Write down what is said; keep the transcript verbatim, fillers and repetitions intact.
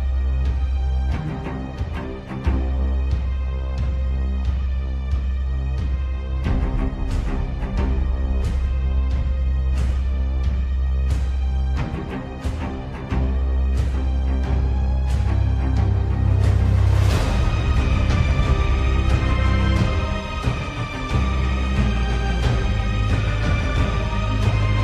(no speech)